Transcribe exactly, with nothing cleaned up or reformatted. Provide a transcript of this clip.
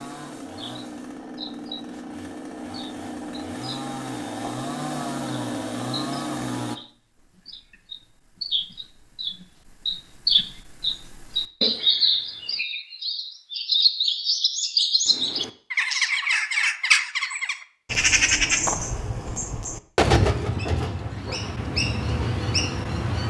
(no speech)